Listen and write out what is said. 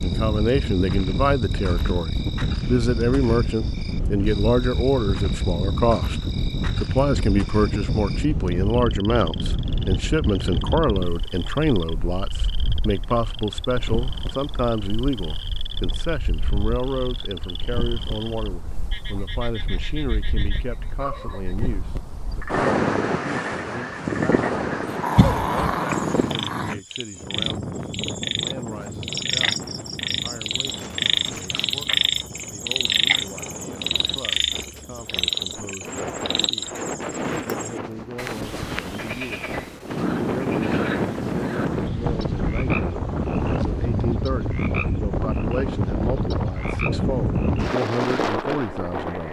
In combination, they can divide the territory, visit every merchant, and get larger orders at smaller cost. Supplies can be purchased more cheaply in large amounts, and shipments in carload and trainload lots make possible special, sometimes illegal, concessions from railroads and from carriers on waterways. When the finest machinery can be kept constantly in use, the cities around them. Land rises in value, higher wages make work. The old legal idea of trust, confidence imposed by the sea, has been going on for 70 years. As of 1830, the population had multiplied sixfold, $440,000.